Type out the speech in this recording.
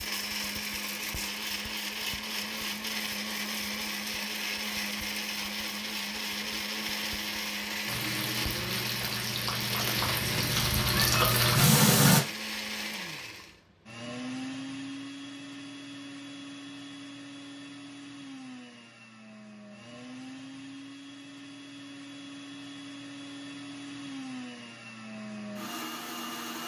(no speech)